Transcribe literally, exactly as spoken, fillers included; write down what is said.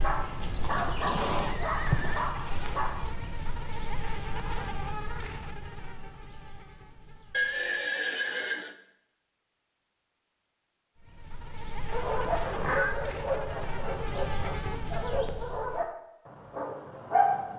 (no speech)